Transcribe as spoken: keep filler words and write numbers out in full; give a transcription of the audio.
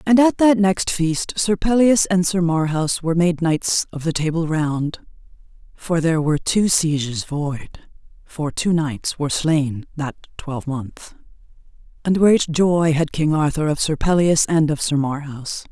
And at that next feast Sir Pelleas and Sir Marhaus were made knights of the Table Round. For there were two sieges void, for two knights were slain that twelvemonth. And great joy had King Arthur of Sir Pelleas and of Sir Marhaus.